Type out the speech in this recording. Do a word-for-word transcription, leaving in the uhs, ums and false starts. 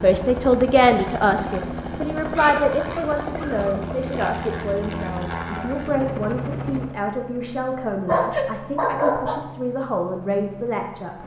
First they told the gander to ask it, but he replied that if they wanted to know, they should ask it for themselves. "If you'll break one of the teeth out of your shell comb, Lynch, I think I can push it through the hole and raise the latch up."